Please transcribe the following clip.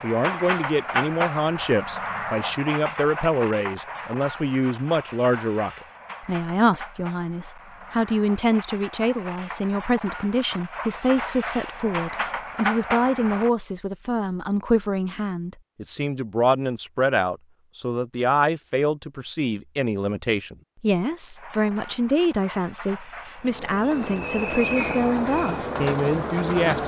We aren't going to get any more Han ships by shooting up their repeller rays unless we use much larger rockets. May I ask, Your Highness, how do you intend to reach Edelweiss in your present condition? His face was set forward, and he was guiding the horses with a firm, unquivering hand. It seemed to broaden and spread out, so that the eye failed to perceive any limitation. Yes, very much indeed, I fancy. Mr. Allen thinks her the prettiest girl in Bath. Came enthusiastic